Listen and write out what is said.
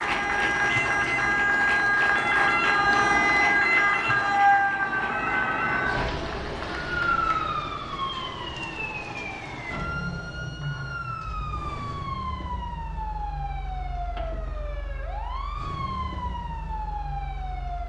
(no speech)